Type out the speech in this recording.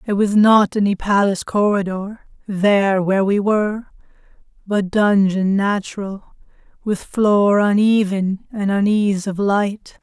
It was not any palace corridor, there where we were, but dungeon natural, with floor uneven and unease of light.